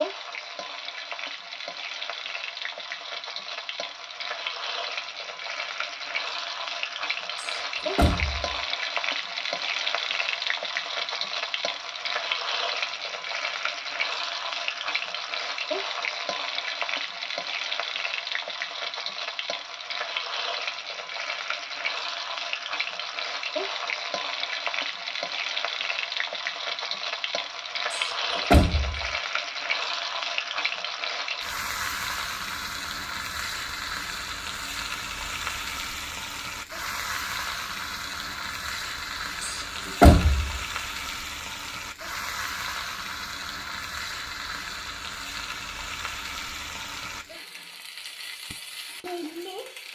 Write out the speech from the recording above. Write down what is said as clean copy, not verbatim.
(no speech)